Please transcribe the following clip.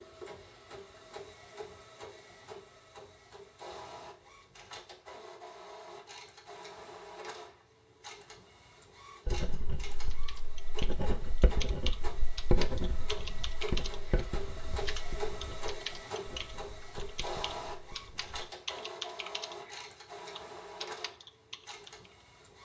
(no speech)